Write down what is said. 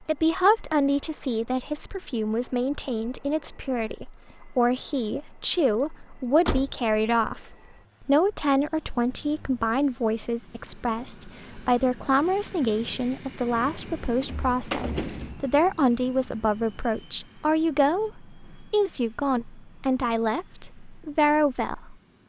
It behoved Undie to see that his perfume was maintained in its purity, or he, Chu, would be carried off. No 10 or 20 combined voices expressed, by their clamorous negation of the last proposed process, that their Undie was above reproach. Are you go? Is you gone? And I left? Very well.